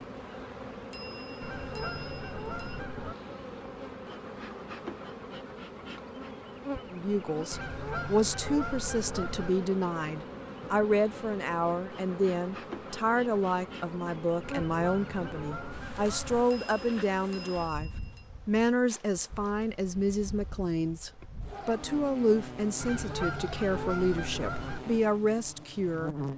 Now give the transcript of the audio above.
Bugles was too persistent to be denied. I read for an hour, and then, tired alike of my book and my own company, I strolled up and down the drive. Manners as fine as Mrs. McLean's, but too aloof and sensitive to care for leadership, be a rest cure